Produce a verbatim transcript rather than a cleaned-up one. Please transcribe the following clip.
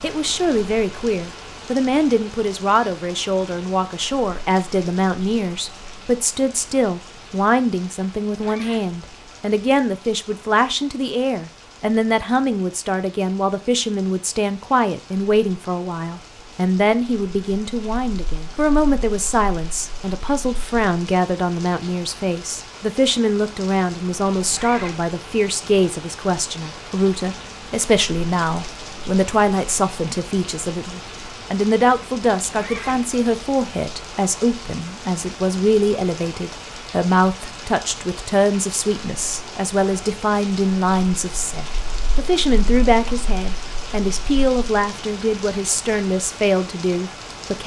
It was surely very queer, for the man didn't put his rod over his shoulder and walk ashore, as did the mountaineers, but stood still, winding something with one hand, and again the fish would flash into the air, and then that humming would start again while the fisherman would stand quiet and waiting for a while, and then he would begin to wind again. For a moment there was silence, and a puzzled frown gathered on the mountaineer's face. The fisherman looked around and was almost startled by the fierce gaze of his questioner. Ruta, especially now, when the twilight softened her features a little, and in the doubtful dusk I could fancy her forehead as open as it was really elevated, her mouth touched with turns of sweetness, as well as defined in lines of scent. The fisherman threw back his head, and his peal of laughter did what his sternness failed to do,